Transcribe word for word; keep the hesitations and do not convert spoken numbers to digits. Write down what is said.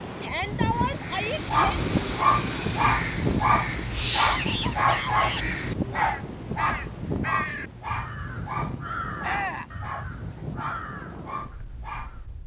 Andauernd eigentlich.